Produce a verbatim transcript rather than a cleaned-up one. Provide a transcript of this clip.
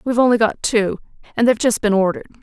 We've only got two, and they've just been ordered.